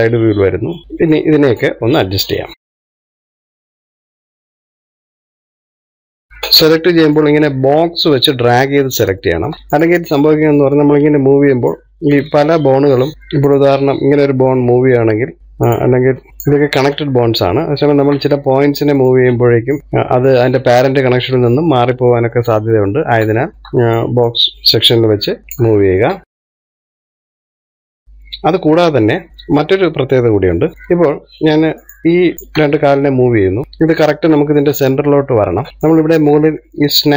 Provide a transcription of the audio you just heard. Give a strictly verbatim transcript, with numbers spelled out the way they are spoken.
Side view വരുന്നു. പിന്നെ ഇതിനെയൊക്കെ ഒന്ന് അഡ്ജസ്റ്റ് ചെയ്യാം. സെലക്ട് ചെയ്യുമ്പോൾ ഇങ്ങനെ ബോക്സ് വെച്ച് ഡ്രാഗ് ചെയ്ത് സെലക്ട് ചെയ്യണം. അല്ലെങ്കിൽ സംഭവിക്കുകയെന്ന് പറഞ്ഞാൽ നമ്മളിങ്ങനെ മൂവ് ചെയ്യുമ്പോൾ ഈ പല ബോണുകളും, ഇപ്പോൾ ഉദാഹരണം ഇങ്ങനെ ഒരു ബോൺ മൂവ് ചെയ്യുകയാണെങ്കിൽ, അല്ലെങ്കിൽ ഇതൊക്കെ കണക്റ്റഡ് ബോൺസ് ആണ്. അതേസമയം നമ്മൾ ചില പോയിന്റ്സിനെ മൂവ് ചെയ്യുമ്പോഴേക്കും അത് അതിന്റെ പാരന്റ് കണക്ഷനിൽ നിന്നും മാറിപ്പോകാനൊക്കെ സാധ്യതയുണ്ട്. ആയതിനാൽ ബോക്സ് സെക്ഷനിൽ വെച്ച് മൂവ് ചെയ്യുക. അത് കൂടാതെ തന്നെ മറ്റൊരു പ്രത്യേകത കൂടിയുണ്ട്. ഇപ്പോൾ ഞാൻ ഈ രണ്ട് കാലിനെ മൂവ് ചെയ്യുന്നു. ഇത് കറക്റ്റ് നമുക്ക് ഇതിന്റെ സെന്ററിലോട്ട് വരണം. നമ്മളിവിടെ മുകളിൽ ഈ സ്നാപ്പ്